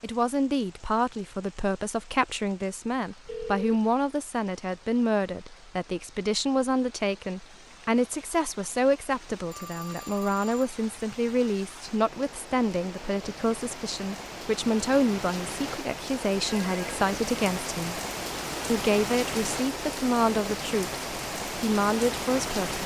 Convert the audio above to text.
It was indeed partly for the purpose of capturing this man, by whom one of the Senate had been murdered, that the expedition was undertaken, and its success was so acceptable to them that Morano was instantly released, notwithstanding the political suspicions which Montoni by his secret accusation had excited against him. Urgeveit received the command of the troops demanded for his purpose.